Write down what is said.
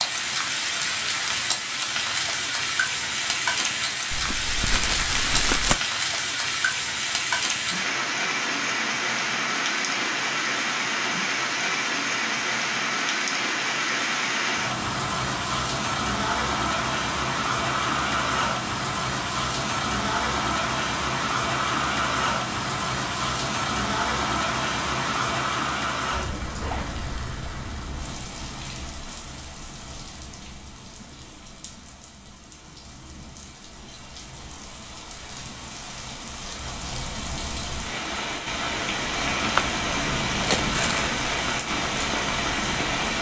(no speech)